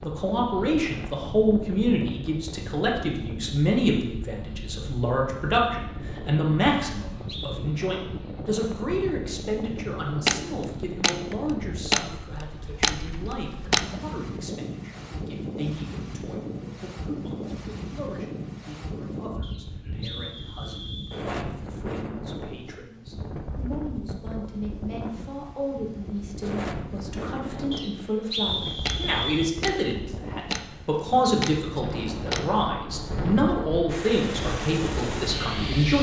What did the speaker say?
The cooperation of the whole community gives to collective use many of the advantages of large production and the maximum of enjoyment. Does a greater expenditure on himself give him a larger self-gratification in life than a moderate expenditure give daily toil, the coupons for flourishing the others, parent, husband, wife, friends, patrons? The woman was born to make men far older than these two, most confident and full of life. Now, it is evident that, because of difficulties that arise, not all things are capable of this kind of enjoyment.